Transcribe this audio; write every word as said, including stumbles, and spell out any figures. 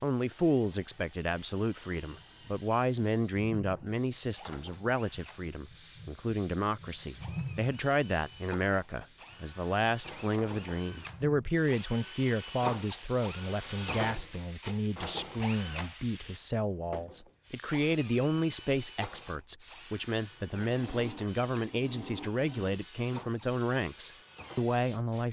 Only fools expected absolute freedom, but wise men dreamed up many systems of relative freedom, including democracy. They had tried that in America, as the last fling of the dream. There were periods when fear clogged his throat and left him gasping with the need to scream and beat his cell walls. It created the only space experts, which meant that the men placed in government agencies to regulate it came from its own ranks. The way on the life